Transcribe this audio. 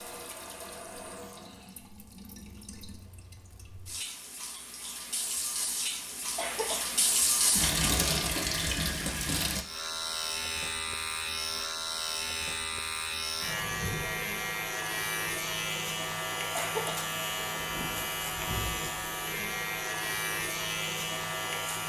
(no speech)